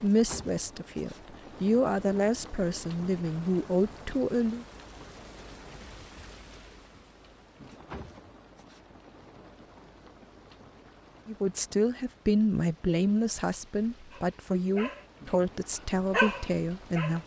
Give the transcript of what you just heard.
Miss Westerfield, you are the last person living who ought to He would still have been my blameless husband but for you, told this terrible tale, and now